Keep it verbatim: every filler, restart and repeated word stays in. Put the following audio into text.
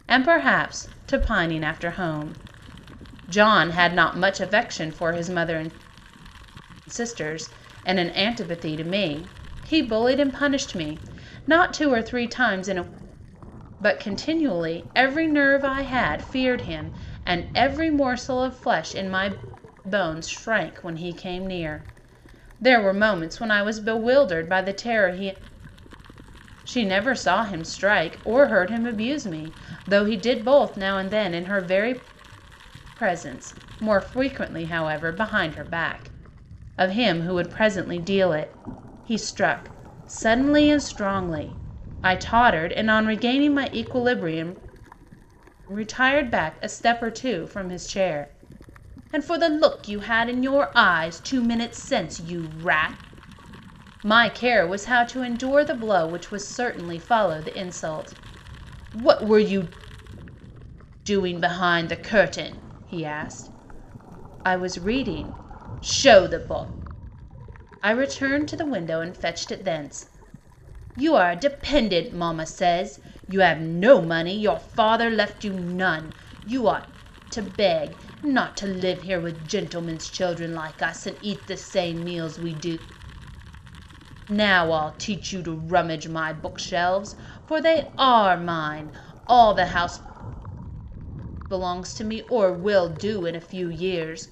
and perhaps to pining after home. John had not much affection for his mother and sisters, and an antipathy to me. He bullied and punished me, not two or three times in a but continually. Every nerve I had feared him, and every morsel of flesh in my bones shrank when he came near. There were moments when I was bewildered by the terror he She never saw him strike or heard him abuse me, though he did both now and then in her very presence, more frequently, however, behind her back, of him who would presently deal it. He struck, suddenly and strongly. I tottered, and on regaining my equilibrium, retired back a step or two from his chair. "And for the look you had in your eyes two minutes since, you rat!" My care was how to endure the blow which would certainly follow the insult. "What were you doing behind the curtain?" he asked. "I was reading." "Show the book." I returned to the window and fetched it thence. "You are a dependent, mamma says. You have no money. Your father left you none. You ought to beg, not to live here with gentlemen's children like us and eat the same meals we do. Now I'll teach you to rummage my bookshelves, for they are mine. All the house belongs to me, or will do in a few years.